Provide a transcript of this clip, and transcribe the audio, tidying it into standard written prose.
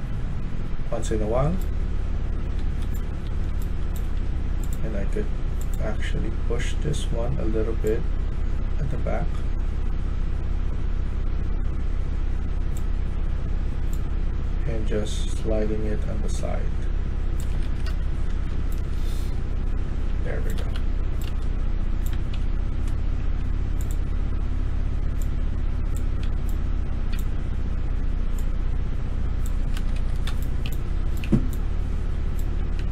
once in a while, and I could actually push this one a little bit at the back. And just sliding it on the side. There we go.